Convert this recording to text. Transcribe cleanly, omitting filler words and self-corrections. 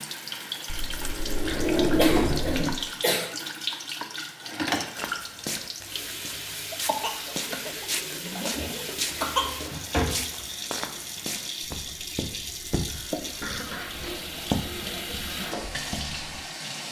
(no speech)